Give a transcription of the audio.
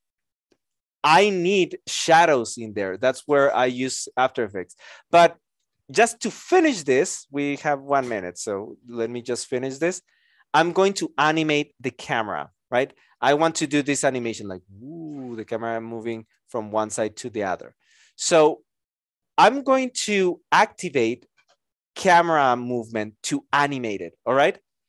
I need shadows in there. That's where I use After Effects. But just to finish this, we have 1 minute. So let me just finish this. I'm going to animate the camera, right? I want to do this animation like, ooh, the camera moving from one side to the other. So I'm going to activate camera movement to animate it, all right?